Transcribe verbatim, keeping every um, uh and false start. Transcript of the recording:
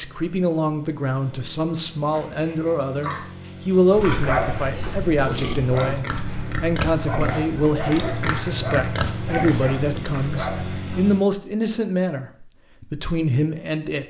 creeping along the ground to some small end or other, he will always magnify every object in the way, and consequently will hate and suspect everybody that comes, in the most innocent manner, between him and it.